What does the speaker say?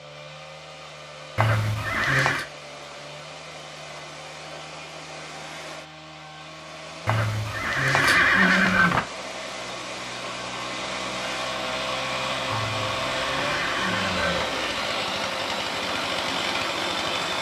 (no speech)